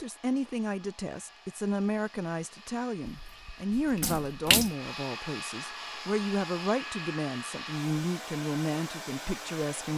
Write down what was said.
there's anything I detest, it's an Americanized Italian. And here in Valedolmo, of all places, where you have a right to demand something unique and romantic and picturesque and